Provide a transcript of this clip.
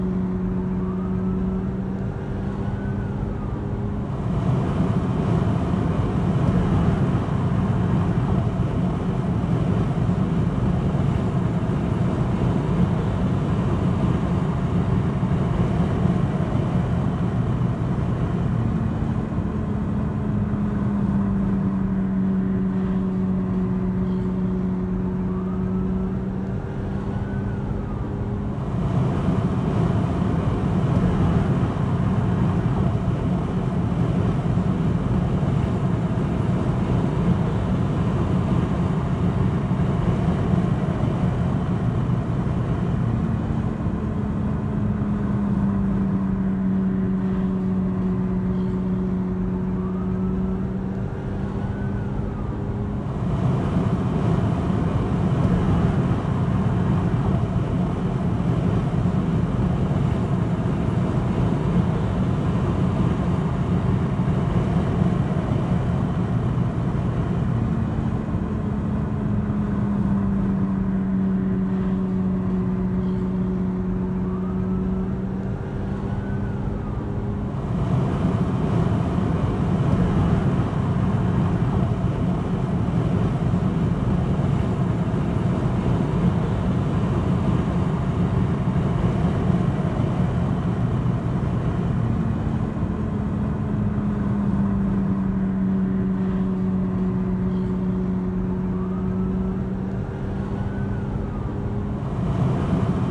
(no speech)